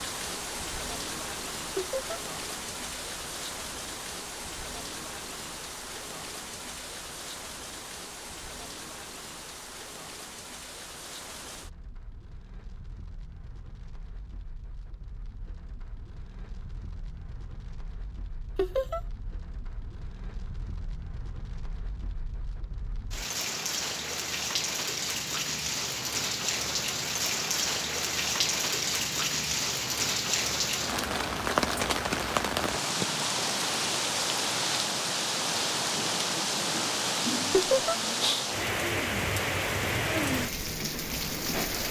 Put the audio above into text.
(no speech)